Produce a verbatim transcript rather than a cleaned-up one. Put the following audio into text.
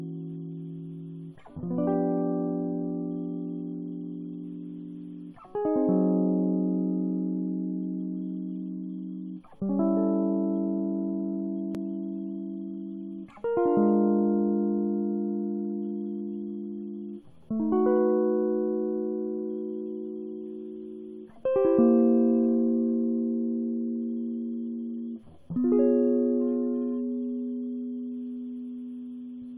(no speech)